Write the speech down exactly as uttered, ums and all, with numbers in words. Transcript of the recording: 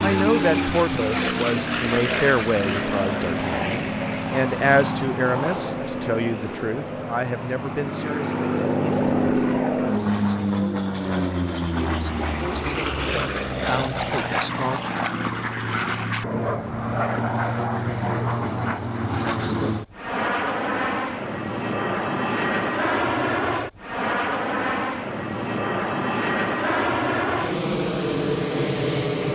I know that Porthos was in a fair way with D'Artagnan, and as to Aramis, to tell you the truth, I have never been seriously uneasy. Bound tape, strong.